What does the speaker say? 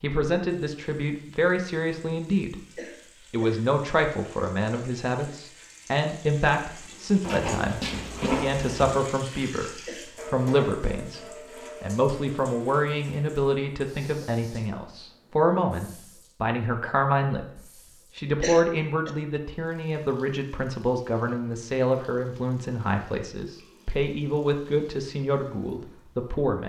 He presented this tribute very seriously indeed. It was no trifle for a man of his habits, and, in fact, since that time, he began to suffer from fever, from liver pains, and mostly from a worrying inability to think of anything else. For a moment, biting her carmine lip, she deplored inwardly the tyranny of the rigid principles governing the sale of her influence in high places. Pay evil with good to Signor Gould, the poor man.